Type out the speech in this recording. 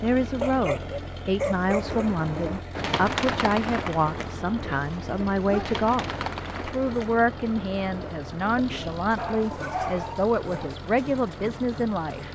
There is a road 8 miles from London, up which I have walked sometimes on my way to golf. Through the work in hand as nonchalantly as though it were his regular business in life.